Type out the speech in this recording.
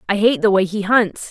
I hate the way he hunts.